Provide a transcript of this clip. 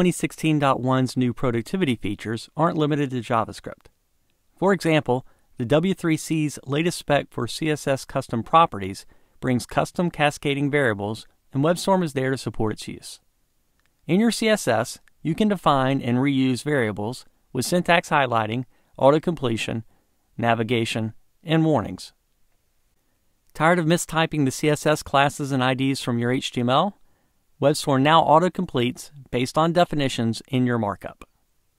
2016.1's new productivity features aren't limited to JavaScript. For example, the W3C's latest spec for CSS custom properties brings custom cascading variables, and WebStorm is there to support its use. In your CSS, you can define and reuse variables with syntax highlighting, auto-completion, navigation, and warnings. Tired of mistyping the CSS classes and IDs from your HTML? WebStorm now auto-completes based on definitions in your markup.